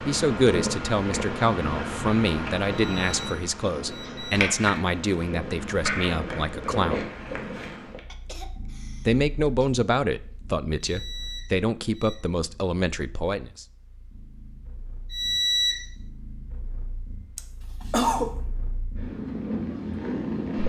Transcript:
Be so good as to tell Mr. Kalganov from me that I didn't ask for his clothes, and it's not my doing that they've dressed me up like a clown. They make no bones about it, thought Mitya. They don't keep up the most elementary politeness.